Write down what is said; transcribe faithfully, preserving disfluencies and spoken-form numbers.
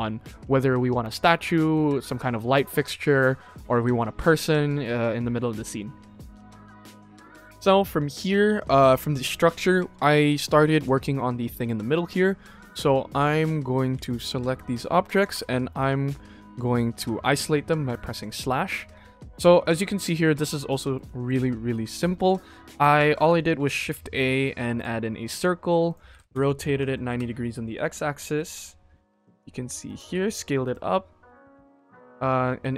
on whether we want a statue, some kind of light fixture, or we want a person uh, in the middle of the scene. So from here, uh, from the structure, I started working on the thing in the middle here. So I'm going to select these objects and I'm going to isolate them by pressing slash. So as you can see here, this is also really, really simple. I all I did was shift A and add in a circle, rotated it ninety degrees on the x-axis. You can see here, scaled it up, uh, and